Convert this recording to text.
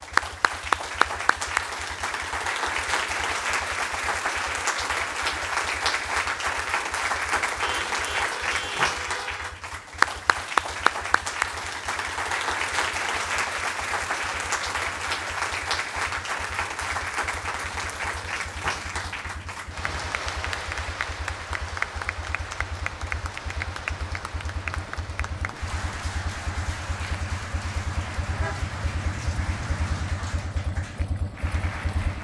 (no speech)